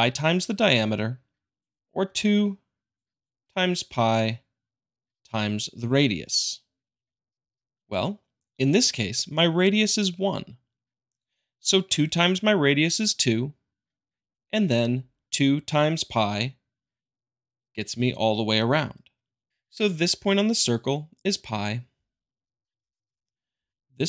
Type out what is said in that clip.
pi times the diameter, or 2 times pi times the radius. Well, in this case, my radius is 1. So 2 times my radius is 2, and then 2 times pi gets me all the way around. So this point on the circle is pi.